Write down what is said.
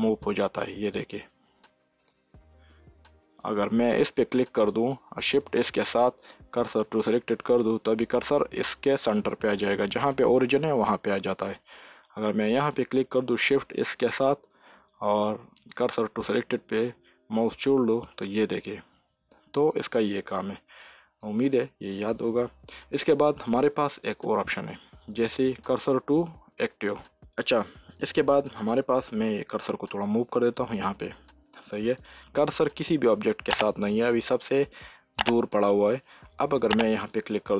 Move हो जाता है। ये देखिए, अगर मैं इस पे क्लिक कर दूं, शिफ्ट इसके साथ कर्सर टू सिलेक्टेड कर दूं, तो अभी कर्सर इसके सेंटर पे आ जाएगा, जहां पे ओरिजिन है वहां पे आ जाता है। अगर मैं यहां पे क्लिक कर दूं शिफ्ट इसके साथ और कर्सर टू सिलेक्टेड पे माउस छोड़ लो, तो ये देखिए, तो इसका ये काम है। उम्मीद है ये याद होगा। इसके बाद हमारे पास एक और ऑप्शन है, जैसे कर्सर टू एक्टिव। अच्छा, इसके बाद हमारे पास, मैं कर्सर को थोड़ा मूव कर देता हूँ यहाँ पे, सही है। कर्सर किसी भी ऑब्जेक्ट के साथ नहीं है, अभी सबसे दूर पड़ा हुआ है। अब अगर मैं यहाँ पे क्लिक कर